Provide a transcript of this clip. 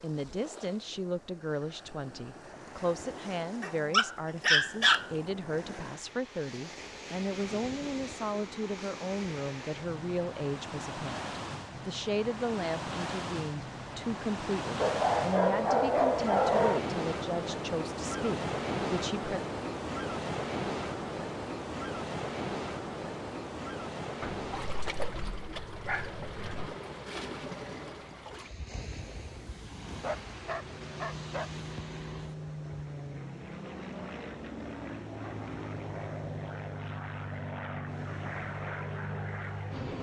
In the distance she looked a girlish 20. Close at hand, various artifices aided her to pass for 30, and it was only in the solitude of her own room that her real age was apparent. The shade of the lamp intervened too completely, and he had to be content to wait till the judge chose to speak, which he presently.